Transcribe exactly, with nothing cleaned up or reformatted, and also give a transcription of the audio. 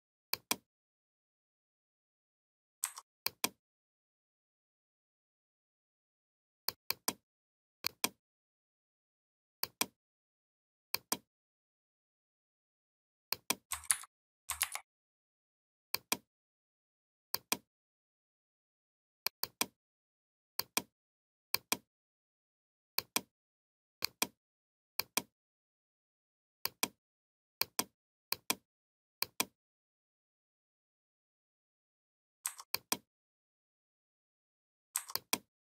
(no speech)